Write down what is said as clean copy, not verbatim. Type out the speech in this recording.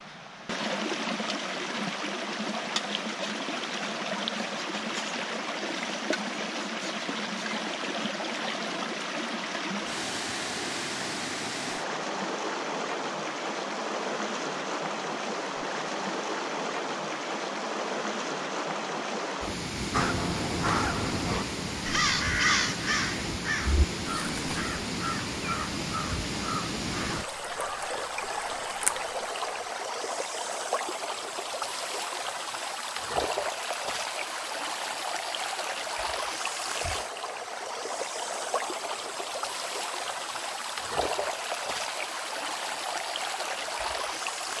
(no speech)